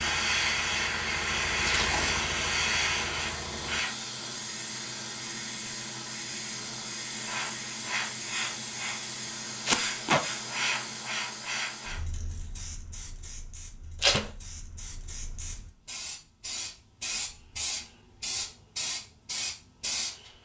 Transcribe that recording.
(no speech)